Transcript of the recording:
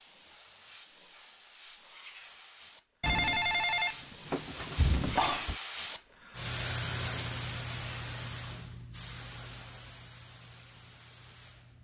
(no speech)